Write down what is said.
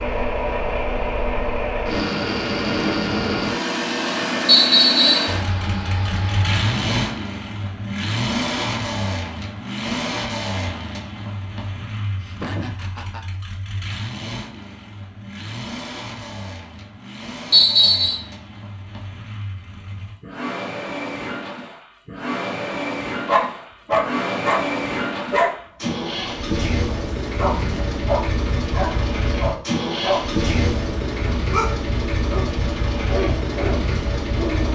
(no speech)